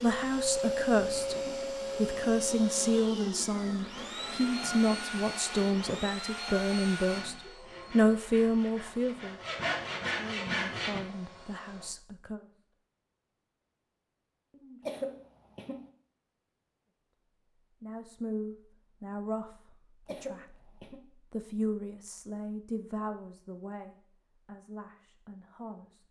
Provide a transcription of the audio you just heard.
The house accursed, with cursing sealed and signed, heeds not what storms about it burn and burst, no fear more fearful, find the house accursed. Now smooth, now rough, the track, the furious sleigh devours the way, as lash and harness